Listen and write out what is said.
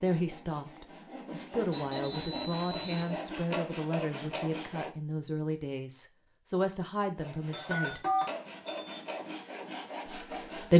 There he stopped, and stood awhile with his broad hands spread over the letters which he had cut in those early days, so as to hide them from his sight.